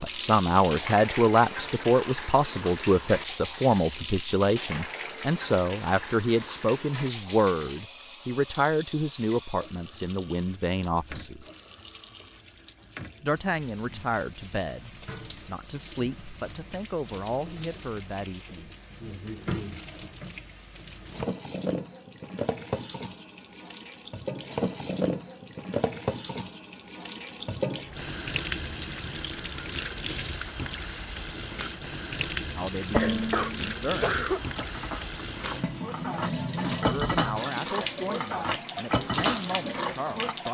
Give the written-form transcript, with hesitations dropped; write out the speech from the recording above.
but some hours had to elapse before it was possible to effect the formal capitulation, and so, after he had spoken his word, he retired to his new apartments in the Wind Vane offices. D'Artagnan retired to bed, not to sleep, but to think over all he had heard that evening. How did he observe? A quarter of an hour, Athos joined them, and at the same moment Charles